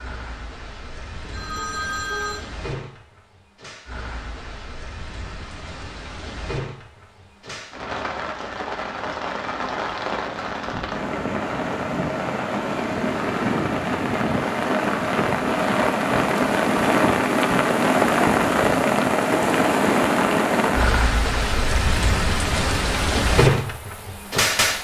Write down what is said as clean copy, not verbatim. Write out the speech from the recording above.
(no speech)